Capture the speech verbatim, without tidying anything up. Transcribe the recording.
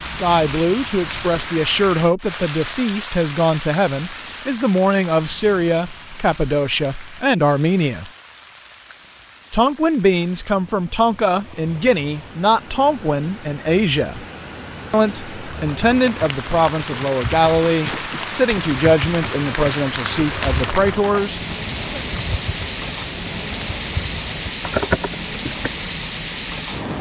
Sky blue, to express the assured hope that the deceased has gone to heaven, is the mourning of Syria, Cappadocia, and Armenia. Tonquin beans come from Tonka in Guinea, not Tonquin in Asia. Intendant of the province of Lower Galilee, sitting to judgment in the presidential seat of the praetors.